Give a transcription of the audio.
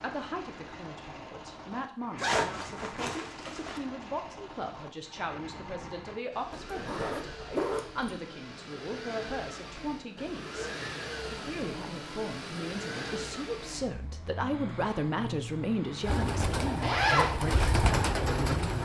At the height of the college banquet, Matt Monmouth announced that the president of the Kingwood Boxing Club had just challenged the president of the Oxford Club to fight, under the King's rule, for a purse of 20 guineas. The theory I had formed from the incident was so absurd that I would rather matters remained as yet unexplained.